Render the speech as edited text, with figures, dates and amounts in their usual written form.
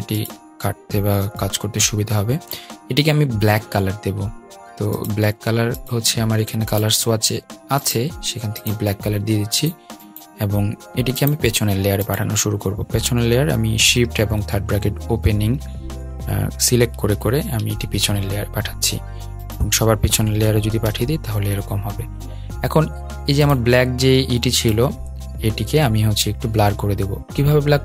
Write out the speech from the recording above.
এটি কাটতে বা কাজ করতে সুবিধা হবে। এটিকে আমি ব্ল্যাক কালার দেব। তো ব্ল্যাক কালার হচ্ছে আমার এখানে কালার সোয়াচে আছে, সেখান থেকে ব্ল্যাক কালার দিয়ে দিচ্ছি এবং এটিকে আমি পেছনের লেয়ারে পাঠানো শুরু করব। পেছনের লেয়ার আমি শিফট এবং থার্ড ব্র্যাকেট ওপেনিং সিলেক্ট করে করে আমি এটি পিছনের লেয়ার পাঠাচ্ছি এবং সবার পিছনের লেয়ারে যদি পাঠিয়ে দিই তাহলে এরকম হবে। এখন এই যে আমার ব্ল্যাক যে ইটি ছিল এটিকে আমি হচ্ছে একটু ব্লার করে দেব। কিভাবে ব্ল্যাক